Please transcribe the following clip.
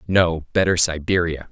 No, better Siberia.